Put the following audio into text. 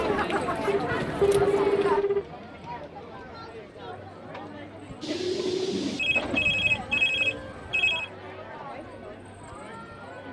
(no speech)